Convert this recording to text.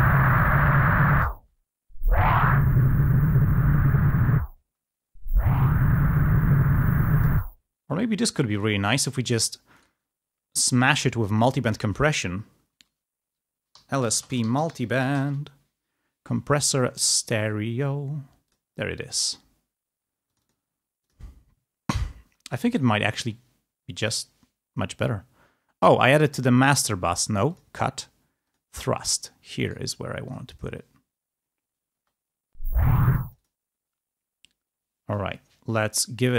Or maybe this could be really nice if we just smash it with multiband compression. LSP multiband, compressor stereo. There it is. I think it might actually be just much better. Oh, I added to the master bus. No, cut. Thrust. Here is where I wanted to put it. All right, let's give it